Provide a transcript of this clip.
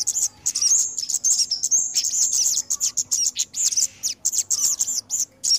(no speech)